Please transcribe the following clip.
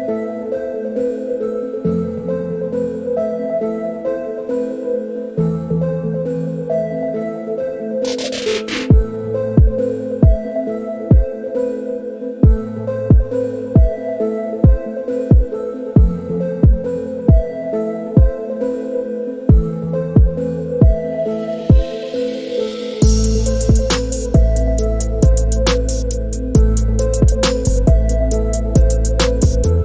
(no speech)